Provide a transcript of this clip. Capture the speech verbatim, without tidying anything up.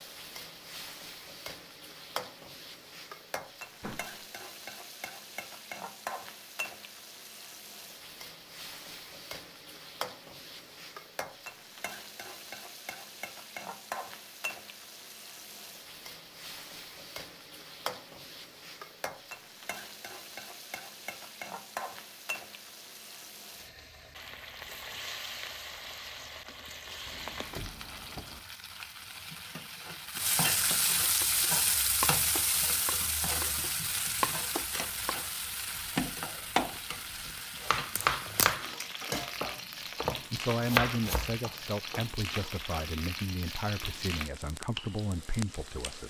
So I imagine that Sega felt amply justified in making the entire proceeding as uncomfortable and painful to us as